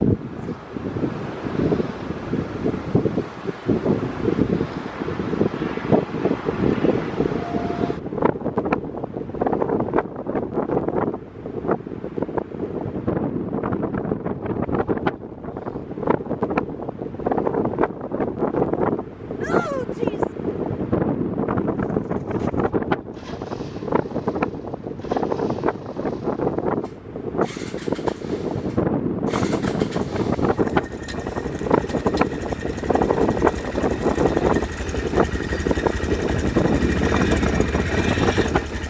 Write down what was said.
(no speech)